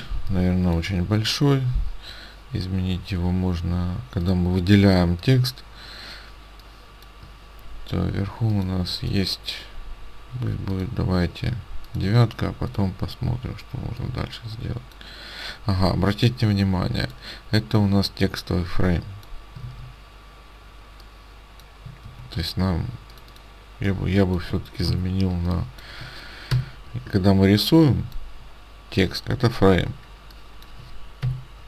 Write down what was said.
наверное, очень большой. Изменить его можно, когда мы выделяем текст. То вверху у нас есть, будет, давайте 9, а потом посмотрим, что можно дальше сделать. Ага, обратите внимание, это у нас текстовый фрейм. То есть нам, я бы все-таки заменил на, когда мы рисуем текст, это фрейм.